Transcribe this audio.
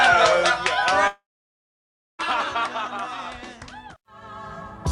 (no speech)